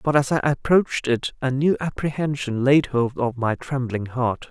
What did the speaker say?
but as I approached it, a new apprehension laid hold of my trembling heart.